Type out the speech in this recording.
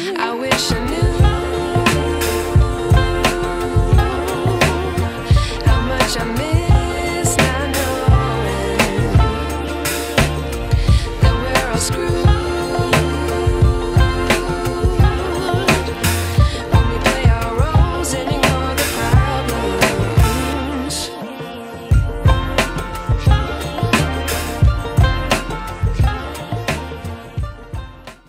I wish I knew how much I miss not knowing that we're all screwed when we play our roles and ignore the problems.